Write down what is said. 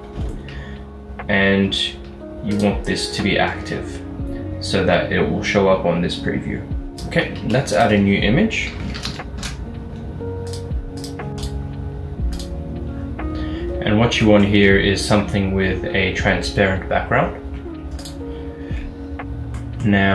and you want this to be active so that it will show up on this preview. Okay, let's add a new image. And what you want here is something with a transparent background. Now